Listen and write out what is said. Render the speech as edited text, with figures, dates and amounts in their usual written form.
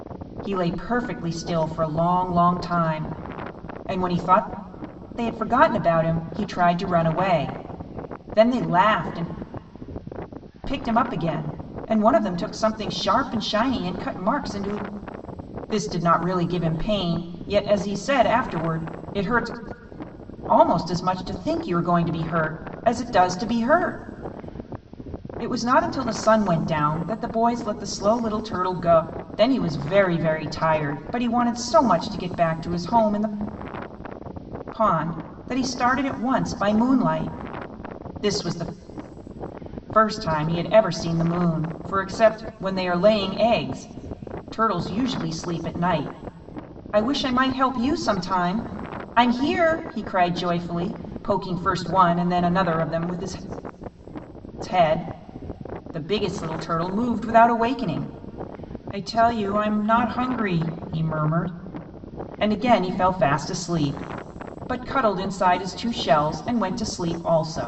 He lay perfectly still for a long, long time, and when he thought they had forgotten about him, he tried to run away. Then they laughed and picked him up again, and one of them took something sharp and shiny and cut marks into it. This did not really give him pain, yet as he said afterward, it hurts almost as much to think you are going to be hurt as it does to be hurt. It was not until the sun went down that the boys let the slow little turtle go. Then he was very, very tired, but he wanted so much to get back to his home in the pond that he started at once by moonlight. This was the first time he had ever seen the moon, for except when they are laying eggs, turtles usually sleep at night. "I wish I might help you sometime. I'm here," he cried joyfully, poking first one and then another of them with his head. The biggest little turtle moved without awakening. "I tell you, I'm not hungry," he murmured. And again he fell fast asleep, but cuddled inside his 2 shells and went to sleep also.